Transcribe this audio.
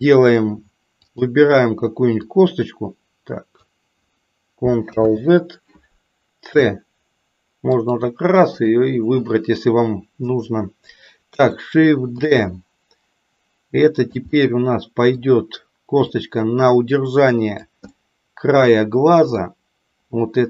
делаем, выбираем какую-нибудь косточку. Так, Ctrl-Z, C. Можно так раз и выбрать, если вам нужно. Так, Shift-D. Это теперь у нас пойдет косточка на удержание края глаза. Вот это.